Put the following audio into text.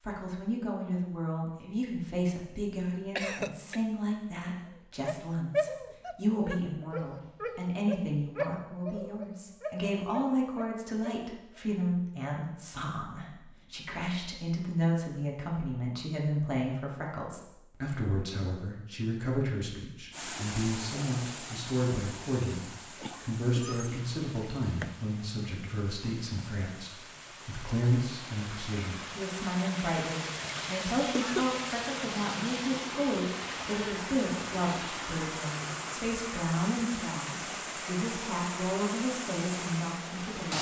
Freckles, when you go into the world, if you can face a big audience and sing like that just once, you will be immortal, and anything you want will be yours. I gave all my chords to light, freedom, and song. She crashed into the notes of the accompaniment she had been playing for Freckles. Afterwards, however, she recovered her speech, and being somewhat restored by accordion, conversed for a considerable time on the subject of her estates in France, with clearness and precision. He was smiling brightly, and until she spoke, Freckles had not moved his gaze, but it was his loved bird nose. His face brown and sad, with his hat well over his face and knocked into the